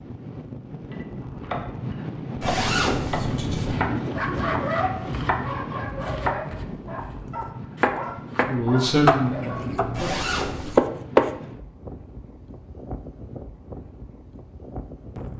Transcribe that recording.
Listen.